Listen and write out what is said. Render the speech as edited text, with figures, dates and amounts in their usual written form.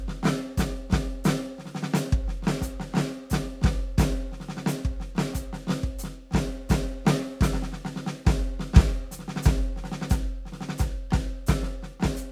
(no speech)